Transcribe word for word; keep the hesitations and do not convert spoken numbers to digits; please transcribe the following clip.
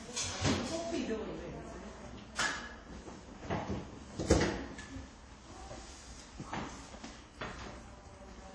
(no speech)